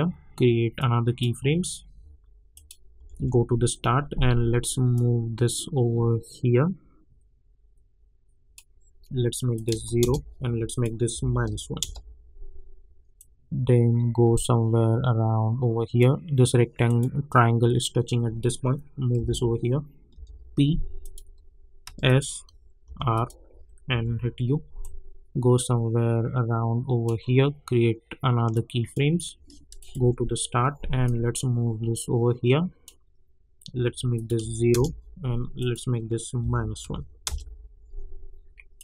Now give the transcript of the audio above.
create another keyframes, go to the start, and let's move this over here. Let's make this 0 and let's make this -1. Then go somewhere around over here. This triangle is touching at this point. Move this over here, P S R, and hit U. Go somewhere around over here, create another keyframes, go to the start, and let's move this over here. Let's make this 0 and let's make this -1.